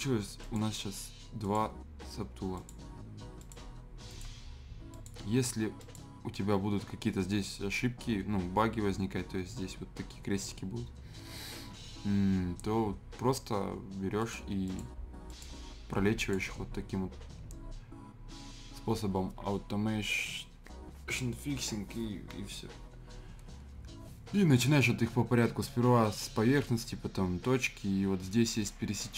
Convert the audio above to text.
У нас сейчас 2 сабтула. Если у тебя будут какие-то здесь ошибки, ну, баги возникать, то есть здесь вот такие крестики будут, то просто берешь и пролечиваешь их вот таким вот способом automation fixing и все. И начинаешь от их по порядку. Сперва с поверхности, потом точки, и вот здесь есть пересечение.